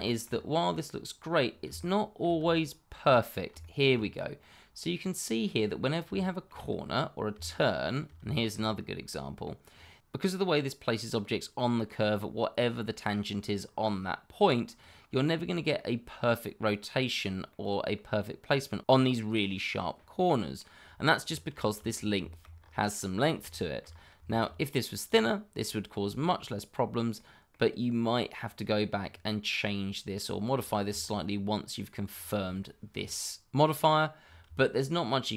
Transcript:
is that while this looks great, it's not always perfect. Here we go. So you can see here that whenever we have a corner or a turn, and here's another good example, because of the way this places objects on the curve at whatever the tangent is on that point, you're never going to get a perfect rotation or a perfect placement on these really sharp corners. And that's just because this length has some length to it. Now, if this was thinner, this would cause much less problems, but you might have to go back and change this or modify this slightly once you've confirmed this modifier. But there's not much you